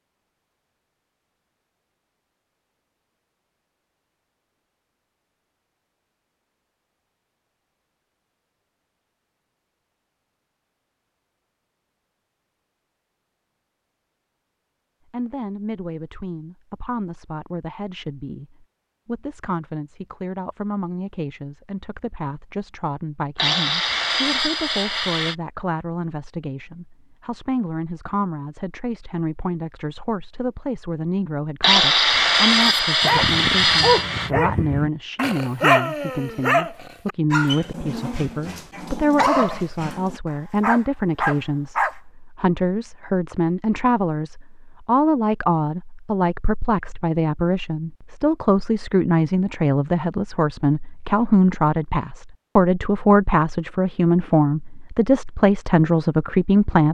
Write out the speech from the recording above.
and then midway between, upon the spot where the head should be. With this confidence he cleared out from among the acacias, and took the path just trodden by Calhoun. He had heard the whole story of that collateral investigation, how Spangler and his comrades had traced Henry Poindexter's horse to the place where the Negro had caught it, on the outskirts of the plantation. The rotten air in a she-male hand, he continued, looking anew at the piece of paper. But there were others who saw it elsewhere, and on different occasions. Hunters, herdsmen, and travelers, all alike awed, alike perplexed by the apparition. Still closely scrutinizing the trail of the headless horseman, Calhoun trotted past, ordered to afford passage for a human form, the displaced tendrils of a creeping plant